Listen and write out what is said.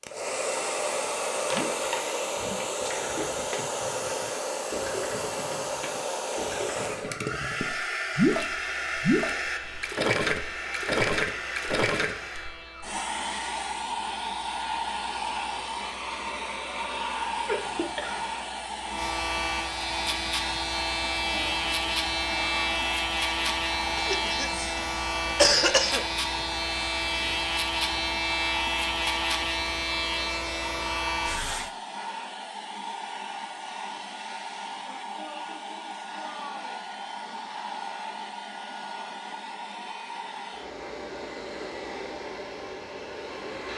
(no speech)